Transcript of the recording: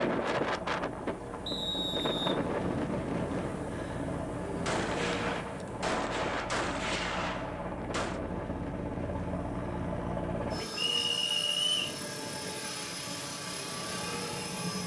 (no speech)